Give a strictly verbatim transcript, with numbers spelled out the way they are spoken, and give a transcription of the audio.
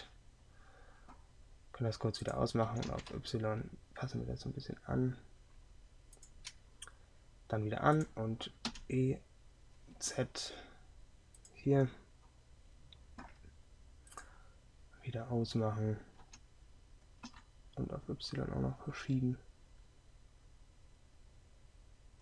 Ich kann das kurz wieder ausmachen und auf Y passen wir das so ein bisschen an. Dann wieder an und E, Z hier wieder ausmachen und auf Y auch noch verschieben.